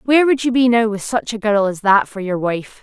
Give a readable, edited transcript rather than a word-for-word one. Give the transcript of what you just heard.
Where would you be now with such a girl as that for your wife?